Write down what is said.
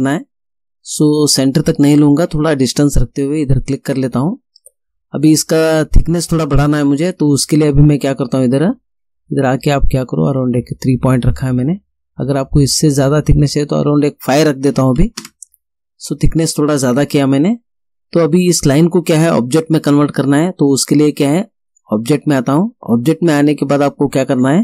करना है। So centre तक नहीं लूंगा, थोड़ा डिस्टेंस रखते हुए इधर क्लिक कर लेता हूँ। अभी इसका थिकनेस थोड़ा बढ़ाना है मुझे, तो उसके लिए अभी मैं क्या करता हूँ, इधर आके आप क्या करो, अराउंड एक 3 पॉइंट रखा है मैंने। अगर आपको इससे ज्यादा थिकनेस है तो अराउंड एक 5 रख देता हूँ अभी। सो थिकनेस थोड़ा ज्यादा किया मैंने। तो अभी इस लाइन को क्या है, ऑब्जेक्ट में कन्वर्ट करना है। तो उसके लिए क्या है, ऑब्जेक्ट में आता हूँ। ऑब्जेक्ट में आने के बाद आपको क्या करना है,